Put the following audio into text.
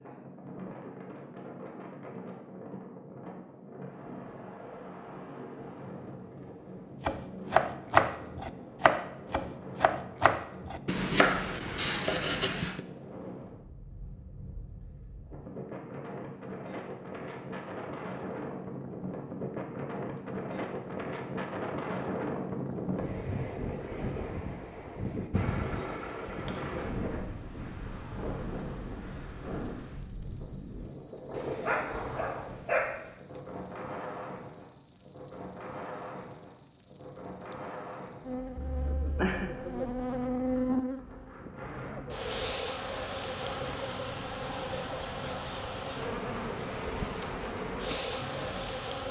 (no speech)